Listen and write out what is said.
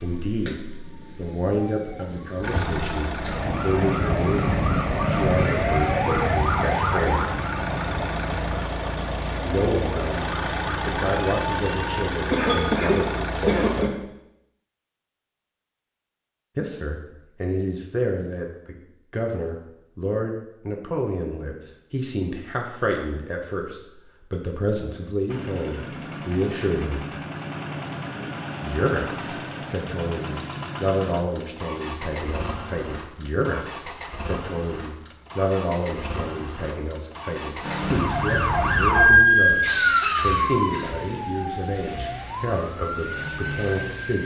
Indeed, the wind-up of the conversation included the word geography as friend. No one, but God watches over children. Yes, sir, and it is there that the governor, Lord Napoleon, lives. He seemed half frightened at first, but the presence of Lady Helena reassured him. Europe, said Torrington, not at all understanding Paganel's excitement. Europe, said Torrington, not at all understanding Paganel's excitement. He was dressed in European garb, and seemed about 8 years of age, proud of the Botanic City